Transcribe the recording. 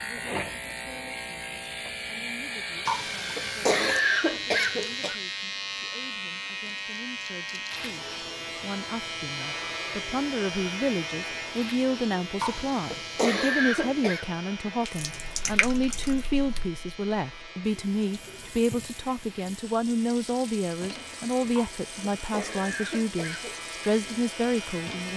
One Uthgina, the plunder of whose villages would yield an ample supply. He had given his heavier cannon to Håkon, and only 2 field pieces were left. It would be to me to be able to talk again to one who knows all the errors and all the efforts of my past life as you do. Dresden is very cold in the